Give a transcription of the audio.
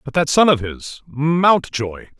But that son of his, Mountjoy,